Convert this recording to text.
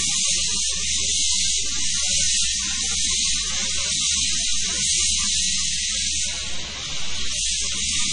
(no speech)